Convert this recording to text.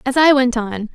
As I went on,